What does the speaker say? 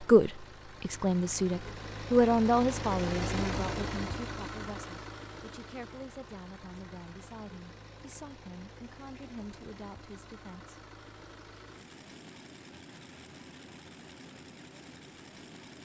"Good!" exclaimed the Su dic, who had armed all his followers, and had brought with him 2 copper vessels, which he carefully set down upon the ground beside him. He sought him, and conjured him to adopt his defence.